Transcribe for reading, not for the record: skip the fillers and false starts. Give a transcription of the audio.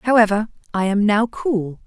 However, I am now cool.